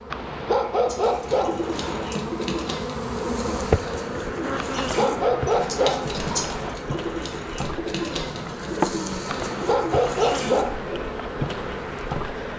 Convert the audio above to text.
(no speech)